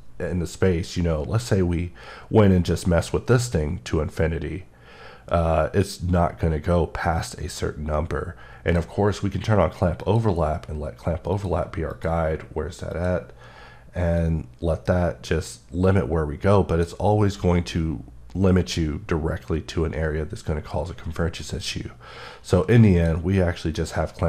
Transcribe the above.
in the space, you know, let's say we went and just mess with this thing to infinity, it's not going to go past a certain number. And of course we can turn on clamp overlap and let clamp overlap be our guide. Where's that at? And let that just limit where we go, but it's always going to limit you directly to an area that's going to cause a convergence issue. So in the end, we actually just have clamp